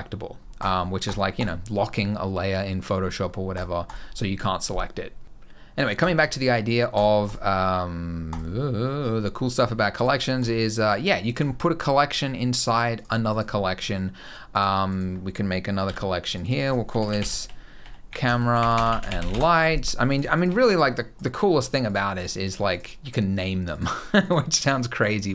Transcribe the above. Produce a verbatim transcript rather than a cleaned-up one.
selectable, um, which is like, you know, locking a layer in Photoshop or whatever so you can't select it. Anyway, coming back to the idea of um, uh, the cool stuff about collections is, uh, yeah, you can put a collection inside another collection. Um, we can make another collection here. We'll call this camera and lights. I mean, I mean, really, like the, the coolest thing about this is like you can name them, which sounds crazy.